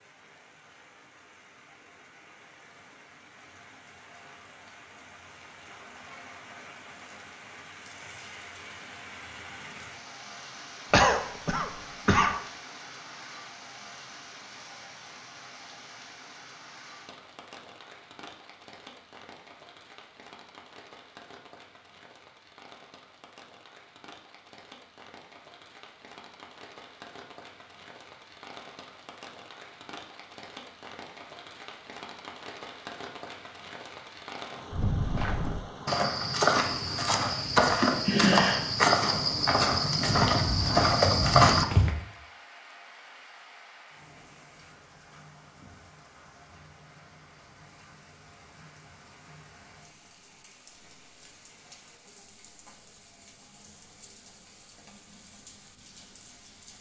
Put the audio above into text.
(no speech)